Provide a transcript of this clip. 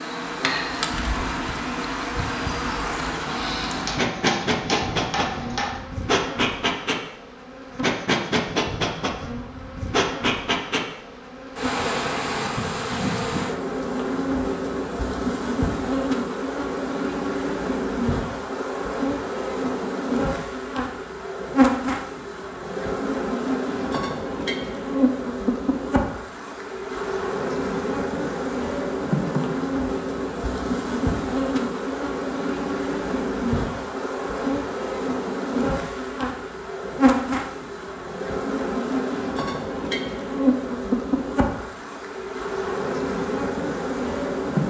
(no speech)